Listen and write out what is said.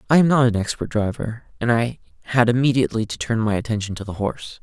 I am not an expert driver, and I had immediately to turn my attention to the horse.